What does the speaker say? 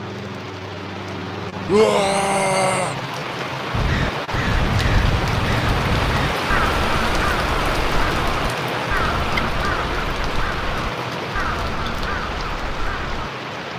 (no speech)